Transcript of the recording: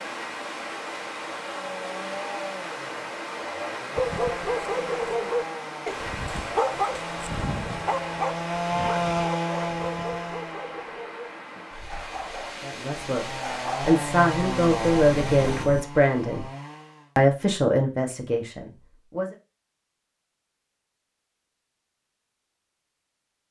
Westwood and saw him go up the road again towards Brandon. By official investigation, was it